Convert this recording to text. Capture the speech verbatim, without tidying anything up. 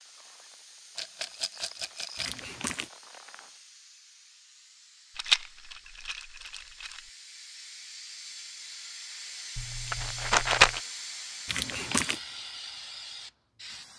(no speech)